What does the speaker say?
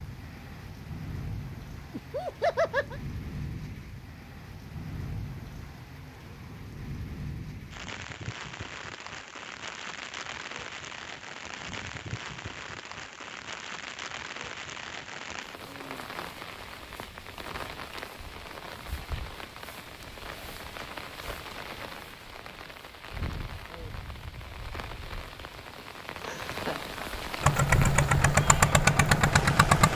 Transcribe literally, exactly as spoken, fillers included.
(no speech)